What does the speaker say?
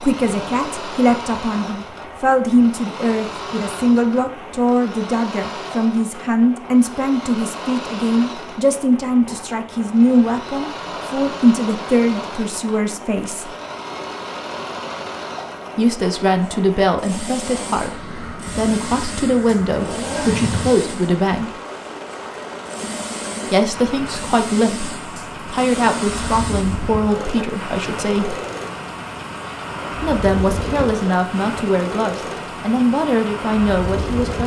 Quick as a cat, he leapt upon him, felled him to the earth with a single blow, tore the dagger from his hand, and sprang to his feet again, just in time to strike his new weapon full into the third pursuer's face. Eustace ran to the bell and pressed it hard. Then he crossed to the window, which he closed with a bang. Yes, the thing's quite limp. Tired out with throttling poor old Peter, I should say. One of them was careless enough not to wear gloves, and then bothered if I know what he was trying